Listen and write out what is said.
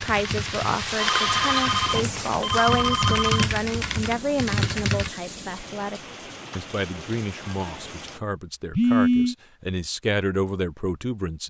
Prizes were offered for tennis, baseball, rowing, swimming, running, and every imaginable type of athletics. By the greenish moss which carpets their carcass and is scattered over their protuberance